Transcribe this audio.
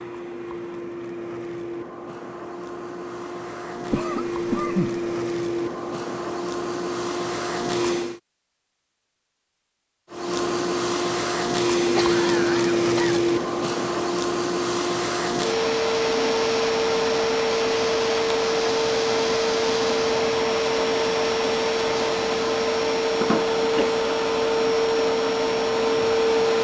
(no speech)